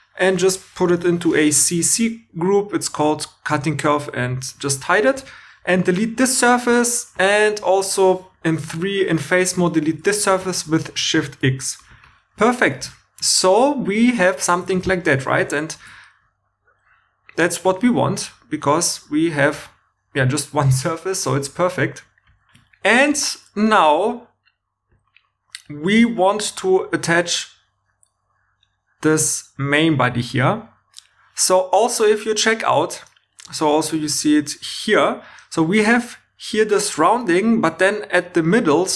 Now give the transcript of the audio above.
and just put it into a CC group. It's called cutting curve, and just hide it and delete this surface, and also in face mode delete this surface with Shift X. Perfect. So we have something like that, right? And that's what we want, because we have just one surface, so it's perfect. And now we want to attach this main body here. So also if you check out, so also you see it here. So we have here this rounding, but then at the middle,